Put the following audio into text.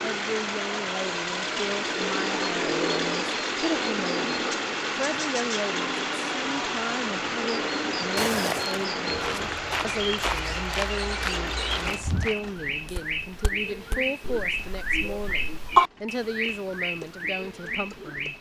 every young lady feels my hands. Get up, young lady. For every young lady, sometime and other resolution of endeavoring to meet Miss Tilney again continued in full force the next morning, until the usual moment of going to the pump room.